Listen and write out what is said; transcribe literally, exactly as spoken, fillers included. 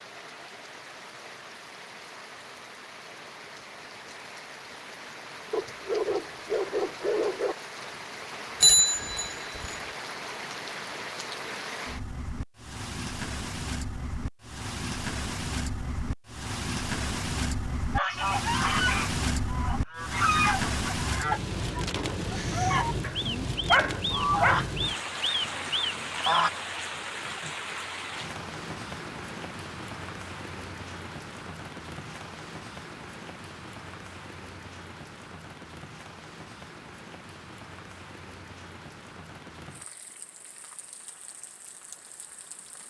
(no speech)